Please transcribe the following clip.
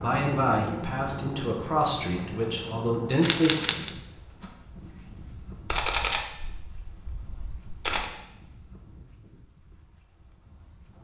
By and by, he passed into a cross street which, although densely...